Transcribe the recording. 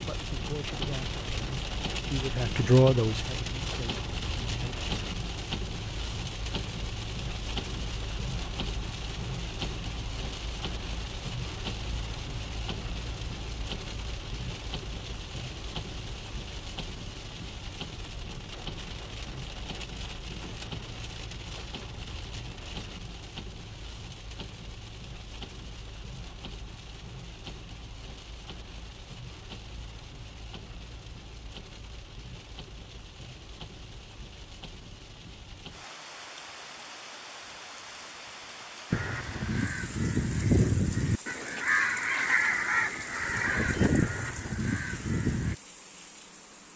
But to work it again, you would have to draw those heavy straight.